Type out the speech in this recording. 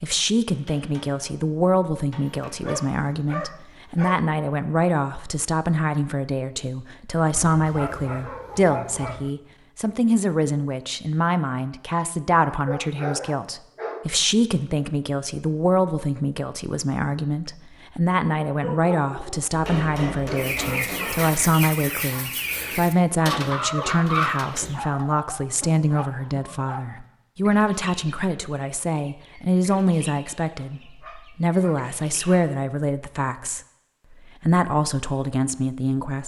If she can think me guilty, the world will think me guilty, was my argument. And that night I went right off to stop in hiding for a day or two, till I saw my way clear. "Dill," said he, "something has arisen which, in my mind, casts a doubt upon Richard Hare's guilt. If she can think me guilty, the world will think me guilty," was my argument. And that night I went right off to stop in hiding for a day or two, till I saw my way clear. 5 minutes afterward, she returned to the house and found Locksley standing over her dead father. You are not attaching credit to what I say, and it is only as I expected. Nevertheless, I swear that I related the facts. And that also told against me at the inquest.